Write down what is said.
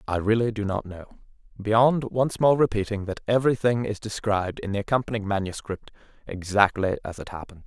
I really do not know. Beyond once more repeating that everything is described in the accompanying manuscript exactly as it happened.